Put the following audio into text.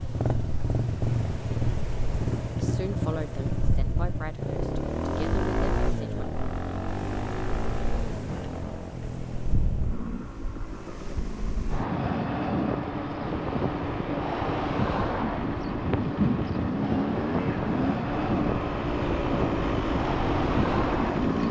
He soon followed them, sent by Bradhurst, together with their passenger.